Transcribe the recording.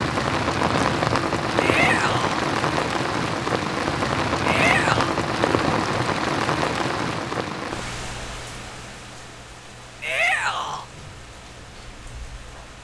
(no speech)